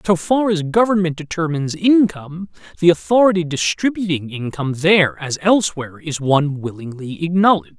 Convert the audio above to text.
So far as government determines income, the authority distributing income there as elsewhere is one willingly acknowledged.